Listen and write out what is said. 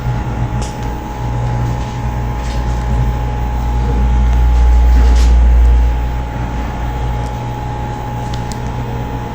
(no speech)